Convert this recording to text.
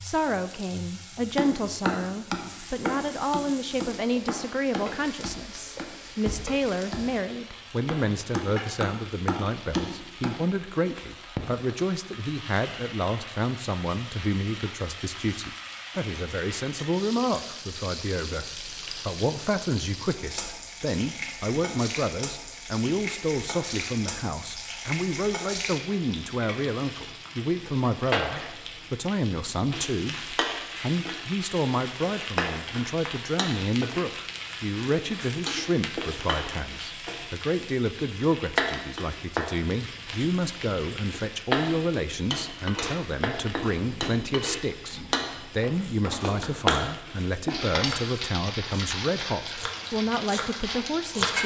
Sorrow came, a gentle sorrow, but not at all in the shape of any disagreeable consciousness. Miss Taylor married. When the minister heard the sound of the midnight bells, he wondered greatly, but rejoiced that he had at last found someone to whom he could trust this duty. "That is a very sensible remark," replied the ogre. "But what fattens you quickest?" Then I woke my brothers, and we all stole softly from the house, and we rode like the wind to our real uncle. You weep for my brother, but I am your son too, and he stole my bride from me and tried to drown me in the brook. "You wretched little shrimp," replied Hans. "A great deal of good your gratitude is likely to do me. You must go and fetch all your relations and tell them to bring plenty of sticks. Then you must light a fire and let it burn till the tower becomes red hot." "Will not like to put the horses